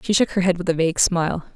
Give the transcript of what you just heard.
She shook her head with a vague smile.